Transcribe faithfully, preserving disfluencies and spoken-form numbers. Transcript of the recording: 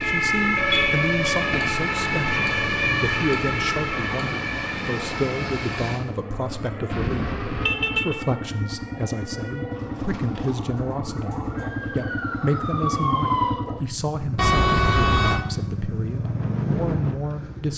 She seemed to mean something so special that he again sharply wondered, though still with the dawn of a prospective relief. These reflections, as I say, quickened his generosity. Yet, make them as he might, he saw himself, with the lapse of the period, more and more disappointed.